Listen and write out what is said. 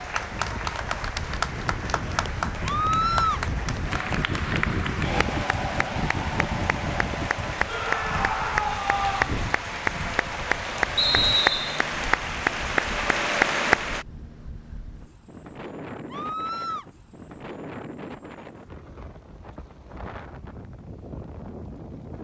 (no speech)